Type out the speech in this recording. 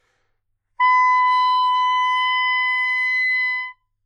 (no speech)